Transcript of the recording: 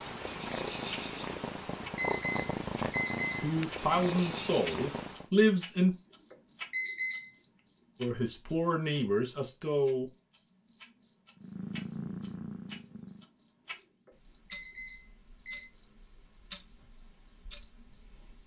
2,000 souls lives in for his poor neighbors as though